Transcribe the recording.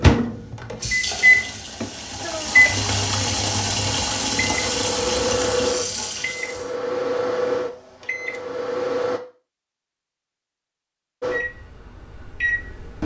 (no speech)